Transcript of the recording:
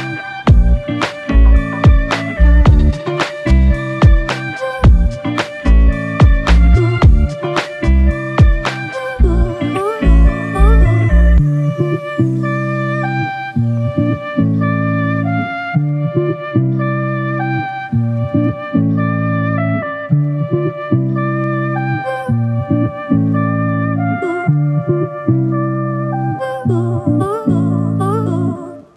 (no speech)